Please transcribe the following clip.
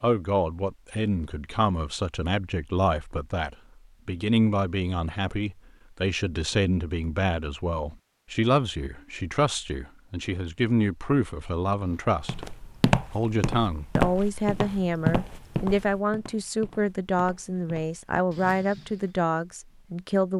O God, what end could come of such an abject life but that, beginning by being unhappy, they should descend to being bad as well? She loves you, she trusts you, and she has given you proof of her love and trust. Hold your tongue. I always have a hammer, and if I want to succor the dogs in the race, I will ride up to the dogs and kill the